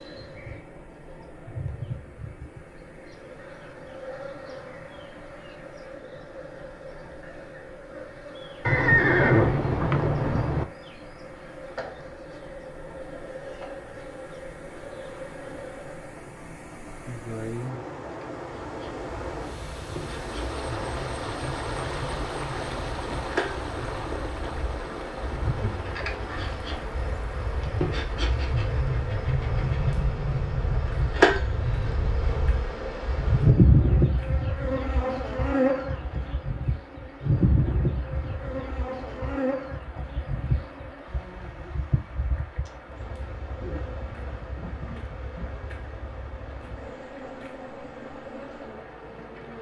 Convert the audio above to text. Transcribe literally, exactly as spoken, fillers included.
(no speech)